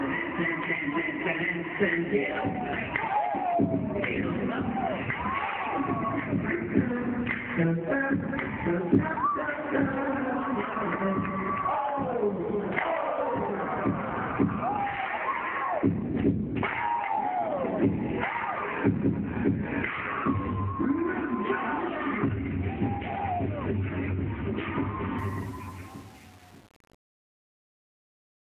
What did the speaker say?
(no speech)